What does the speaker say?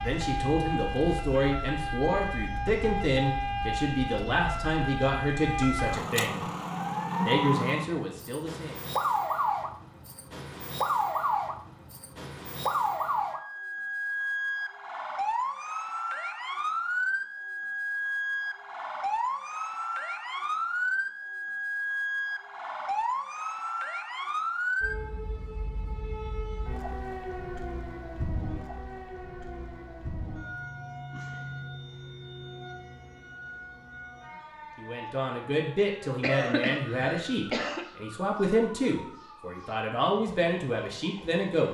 Then she told him the whole story and swore through thick and thin it should be the last time he got her to do such a thing. Edgar's answer was still the same. He went on a good bit till he met a man who had a sheep, and he swapped with him too, for he thought it always better to have a sheep than a goat.